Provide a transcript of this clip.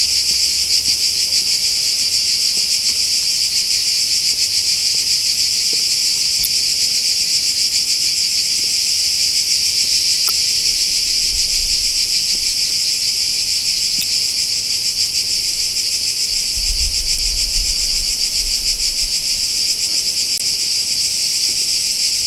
(no speech)